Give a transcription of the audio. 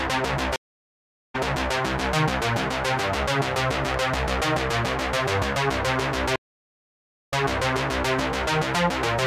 (no speech)